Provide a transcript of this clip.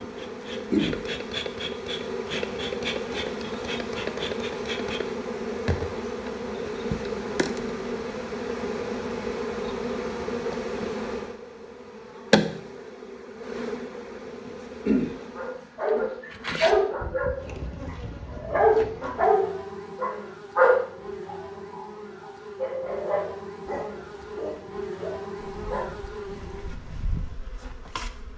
(no speech)